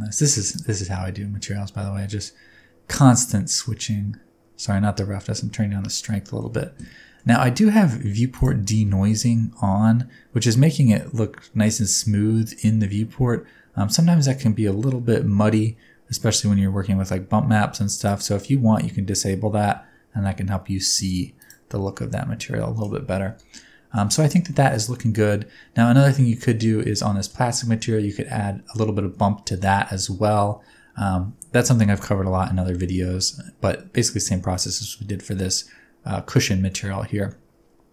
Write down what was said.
This is how I do materials, by the way. Just constant switching. Sorry, not the roughness. I'm turning down the strength a little bit. Now I do have viewport denoising on, which is making it look nice and smooth in the viewport. Sometimes that can be a little bit muddy, especially when you're working with like bump maps and stuff. So if you want, you can disable that, and that can help you see the look of that material a little bit better. So I think that is looking good. Now another thing you could do is on this plastic material, you could add a little bit of bump to that as well. That's something I've covered a lot in other videos, but basically the same process as we did for this cushion material here.